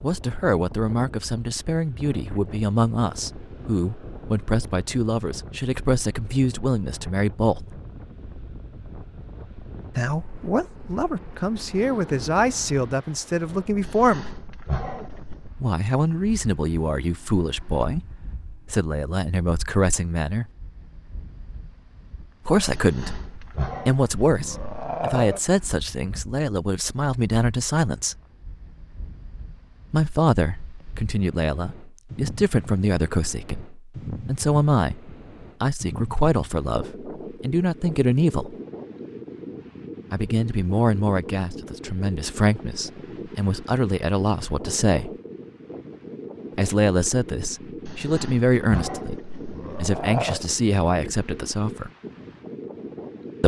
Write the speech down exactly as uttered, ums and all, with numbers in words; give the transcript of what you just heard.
was to her what the remark of some despairing beauty would be among us, who, when pressed by two lovers, should express a confused willingness to marry both. Now, what lover comes here with his eyes sealed up instead of looking before him? Why, how unreasonable you are, you foolish boy, said Layla in her most caressing manner. Of course I couldn't. And what's worse, if I had said such things, Layla would have smiled me down into silence. My father, continued Layla, is different from the other Kosekin, and so am I. I seek requital for love, and do not think it an evil. I began to be more and more aghast at this tremendous frankness, and was utterly at a loss what to say. As Layla said this, she looked at me very earnestly, as if anxious to see how I accepted this offer.